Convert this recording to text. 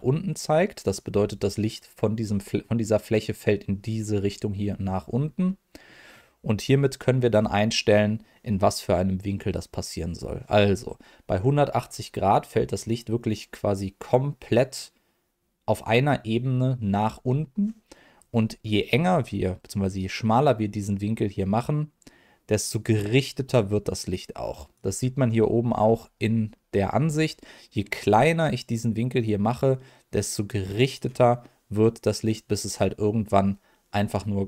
unten zeigt. Das bedeutet, das Licht von dieser Fläche fällt in diese Richtung hier nach unten. Und hiermit können wir dann einstellen, in was für einem Winkel das passieren soll. Also bei 180 Grad fällt das Licht wirklich quasi komplett auf einer Ebene nach unten. Und je enger wir, beziehungsweise je schmaler wir diesen Winkel hier machen, desto gerichteter wird das Licht auch. Das sieht man hier oben auch in der Ansicht. Je kleiner ich diesen Winkel hier mache, desto gerichteter wird das Licht, bis es halt irgendwann einfach nur